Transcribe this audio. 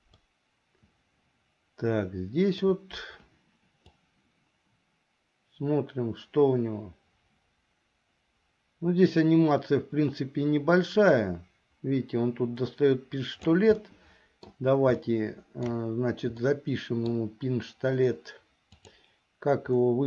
Так, здесь вот смотрим, что у него. Ну, здесь анимация, в принципе, небольшая. Видите, он тут достает пистолет. Давайте, значит, запишем ему пистолет. Как его